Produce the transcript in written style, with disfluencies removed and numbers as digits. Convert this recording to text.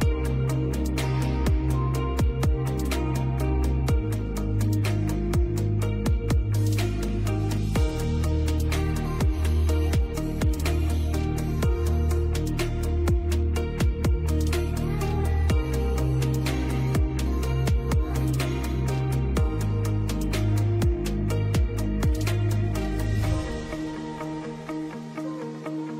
(no speech)